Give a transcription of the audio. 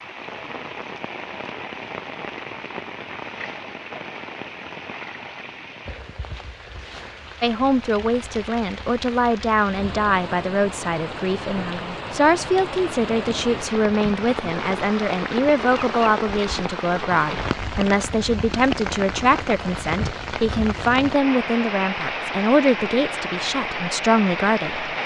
A home to a wasted land, or to lie down and die by the roadside of grief and hunger. Sarsfield considered the troops who remained with him as under an irrevocable obligation to go abroad. Unless they should be tempted to retract their consent, he confined them within the ramparts, and ordered the gates to be shut and strongly guarded.